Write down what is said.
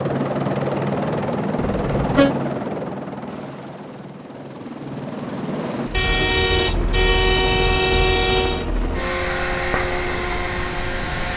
(no speech)